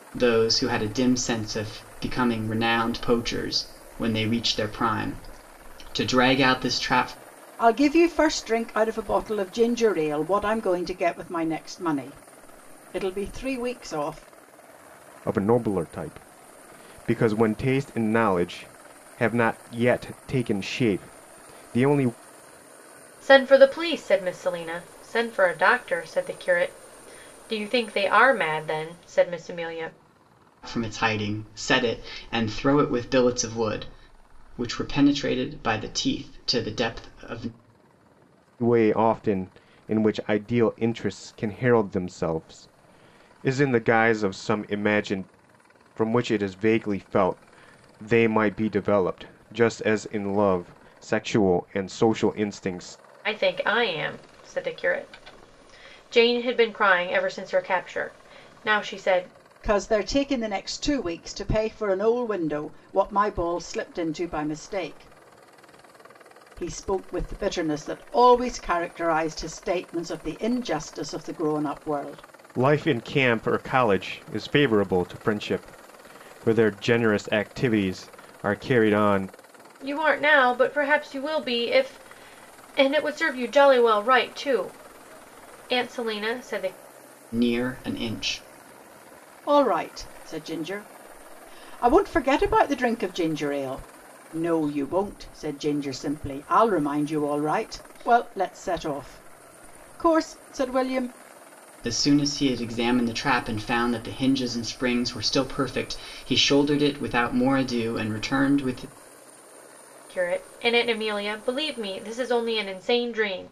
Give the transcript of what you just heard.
those who had a dim sense of becoming renowned poachers when they reached their prime, to drag out this trap. I'll give you first drink out of a bottle of ginger ale, what I'm going to get with my next money. It'll be 3 weeks off. Of a nobler type, because when taste and knowledge have not yet taken shape, the only... Send for the police, said Miss Selina. Send for a doctor, said the curate. Do you think they are mad, then? Said Miss Amelia. From its hiding, set it, and throw it with billets of wood, which were penetrated by the teeth to the depth of... way often in which ideal interests can herald themselves is in the guise of some imagined, from which it is vaguely felt they might be developed, just as in love, sexual and social instincts. I think I am, said the curate. Jane had been crying ever since her capture. Now she said, "'Cause they're taking the next 2 weeks to pay for an old window what my ball slipped into by mistake." He spoke with the bitterness that always characterized his statements of the injustice of the grown-up world. Life in camp or college is favorable to friendship, where their generous activities are carried on. You aren't now, but perhaps you will be if... and it would serve you jolly well right, too. Aunt Selina, said the... Near an inch. All right, said Ginger. I won't forget about the drink of ginger ale. No, you won't, said Ginger simply. I'll remind you all right. Well, let's set off. Course, said William. As soon as he had examined the trap and found that the hinges and springs were still perfect, he shouldered it without more ado and returned with... Curate, and Aunt Amelia, believe me, this is only an insane dream.